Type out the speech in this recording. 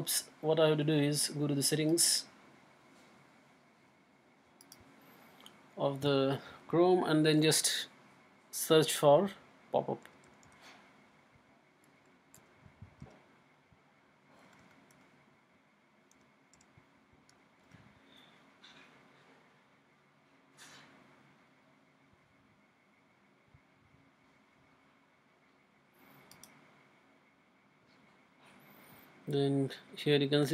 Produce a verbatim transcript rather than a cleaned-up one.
Oops, what I have to do is go to the settings of the Chrome and then just search for pop-up. Then here you can see